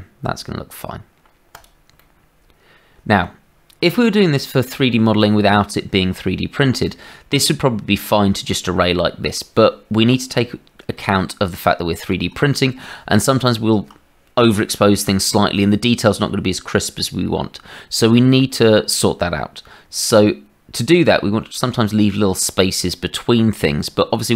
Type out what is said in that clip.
That's going to look fine. Now, if we were doing this for 3D modelling without it being 3D printed, this would probably be fine to just array like this, but we need to take account of the fact that we're 3D printing, and sometimes we'll overexpose things slightly and the detail's not going to be as crisp as we want. So we need to sort that out. So to do that, we want to sometimes leave little spaces between things, but obviously